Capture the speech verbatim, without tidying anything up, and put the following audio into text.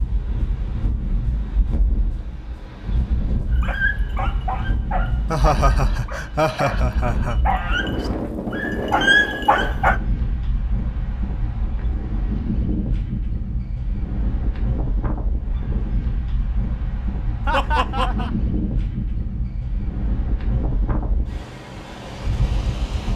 (no speech)